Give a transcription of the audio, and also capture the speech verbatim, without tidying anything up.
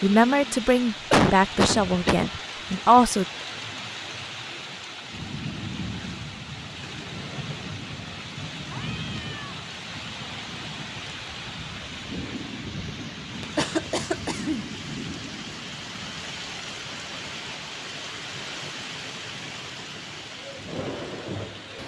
Remember to bring back the shovel again, and also